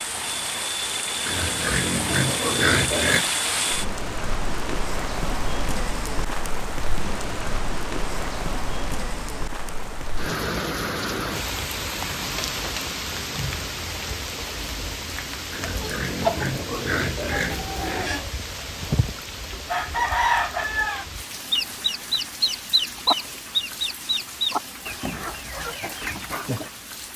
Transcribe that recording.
(no speech)